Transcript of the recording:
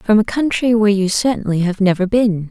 from a country where you certainly have never been.